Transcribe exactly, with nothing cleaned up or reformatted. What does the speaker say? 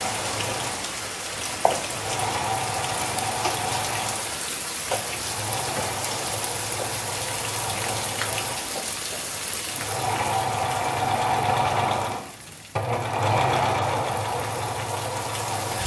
(no speech)